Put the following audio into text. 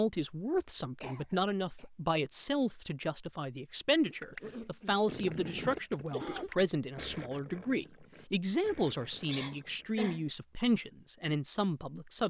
is worth something, but not enough by itself to justify the expenditure, the fallacy of the destruction of wealth is present in a smaller degree. Examples are seen in the extreme use of pensions and in some public subsidies.